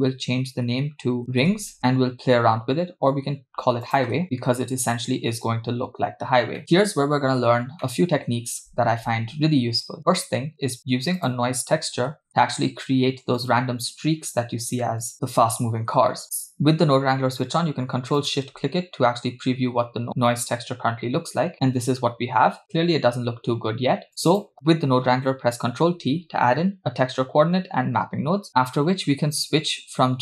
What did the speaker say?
we'll change the name to rings and we'll play around with it, or we can call it highway because it essentially is going to look like the highway. Here's where we're going to learn a few techniques that I find really useful. First thing is using a noise texture to actually create those random streaks that you see as the fast moving cars. With the Node Wrangler switch on, you can Control-Shift-click it to actually preview what the noise texture currently looks like. And this is what we have. Clearly, it doesn't look too good yet. So with the Node Wrangler, press Ctrl-T to add in a texture coordinate and mapping nodes, after which we can switch from